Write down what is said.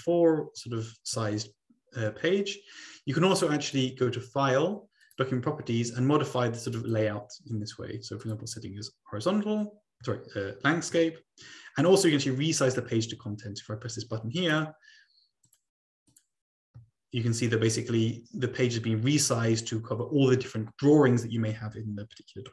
A4 sort of sized page. You can also actually go to File, Document Properties, and modify the sort of layout in this way. So for example, setting is horizontal, landscape. And also you can actually resize the page to content. If I press this button here, you can see that basically the page is being resized to cover all the different drawings that you may have in the particular document.